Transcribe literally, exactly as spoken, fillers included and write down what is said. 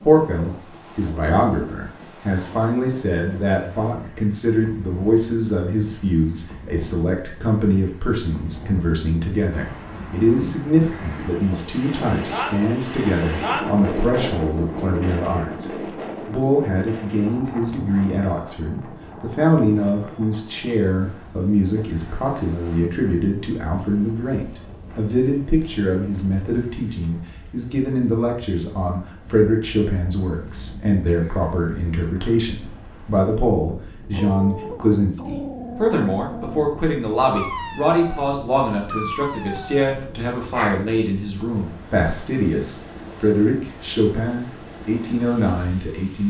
Horkham, his biographer, has finally said that Bach considered the voices of his fugues a select company of persons conversing together. It is significant that these two types stand together on the threshold of clavier art. Bull had gained his degree at Oxford, the founding of whose chair of music is popularly attributed to Alfred the Great. A vivid picture of his method of teaching is given in the lectures on Frédéric Chopin's works and their proper interpretation by the Pole, Jean Kleczynski. Furthermore, before quitting the lobby, Roddy paused long enough to instruct the vestiaire to have a fire laid in his room. Fastidious, Frédéric Chopin, eighteen oh nine to eighteen